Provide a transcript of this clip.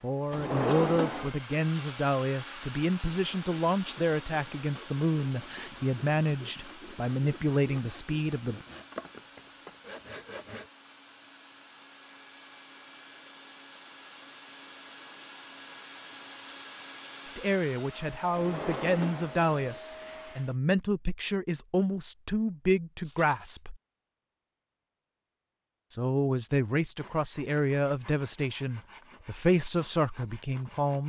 For in order for the Gens of Dalis to be in position to launch their attack against the moon, he had managed, by manipulating the speed of the area which had housed the Gens of Dalis, and the mental picture is almost too big to grasp. So, as they raced across the area of devastation, the face of Sarka became calm